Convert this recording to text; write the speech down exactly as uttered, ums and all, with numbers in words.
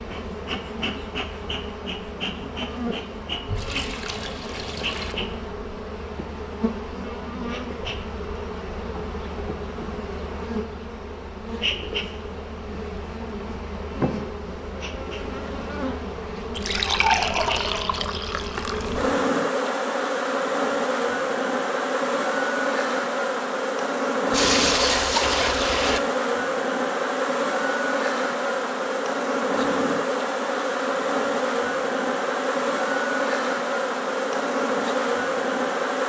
(no speech)